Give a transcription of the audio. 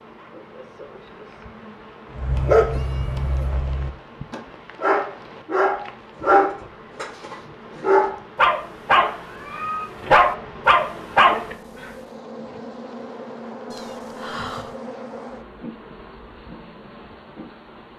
(no speech)